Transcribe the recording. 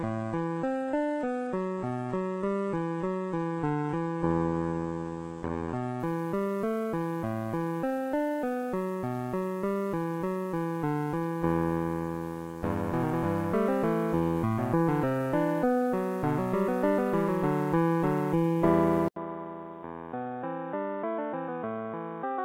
(no speech)